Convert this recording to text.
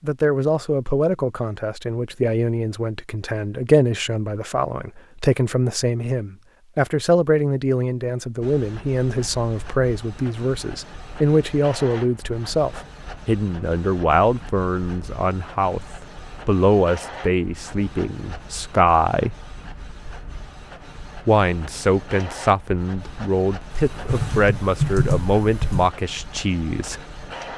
That there was also a poetical contest in which the Ionians went to contend, again is shown by the following, taken from the same hymn. After celebrating the Delian dance of the women, he ends his song of praise with these verses, in which he also alludes to himself. Hidden under wild ferns on Howth, below us bay sleeping sky. Wine soaked and softened, rolled pith of bread mustard, a moment mawkish cheese.